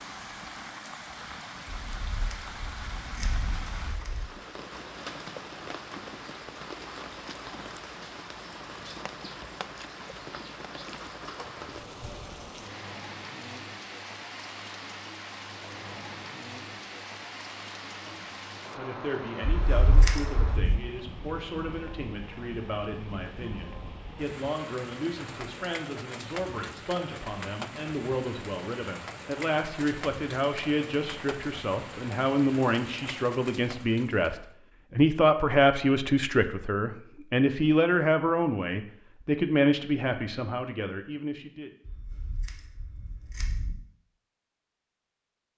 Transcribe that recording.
But if there be any doubt in the truth of a thing, it is poor sort of entertainment to read about it in my opinion. He had long grown a nuisance to his friends as an absorber and sponge upon them, and the world was well rid of him. At last he reflected how she had just stripped herself, and how in the morning she struggled against being dressed, and he thought perhaps he was too strict with her, and if he let her have her own way, they could manage to be happy somehow together, even if she did.